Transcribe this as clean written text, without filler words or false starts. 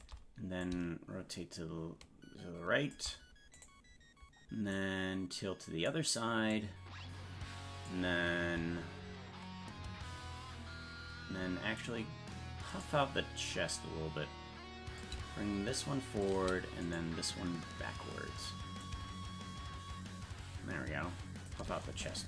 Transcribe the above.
And then rotate to the right. And then tilt to the other side. And then actually puff out the chest a little bit. Bring this one forward and then this one backwards. There we go. Puff out the chest